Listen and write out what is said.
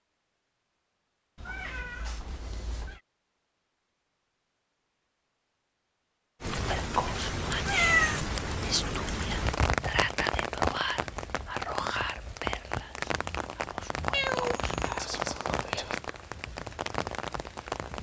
El cosmo añade: Estúpida, trata de probar arrojar perlas a los muertos.